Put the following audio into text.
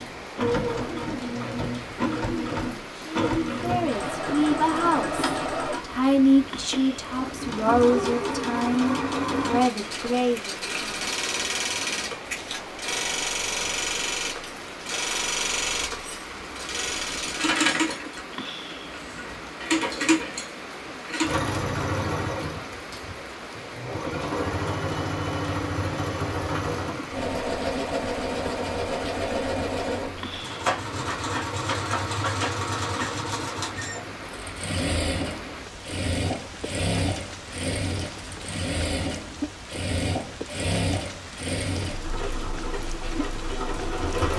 Spirits, leave the house. Tiny treetops rose with time, where the grave.